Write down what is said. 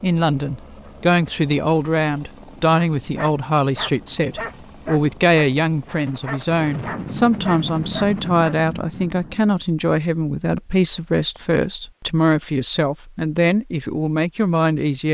In London, going through the old round, dining with the old Harley Street set, or with gayer young friends of his own. Sometimes I'm so tired out I think I cannot enjoy heaven without a piece of rest first, tomorrow for yourself, and then, if it will make your mind easier,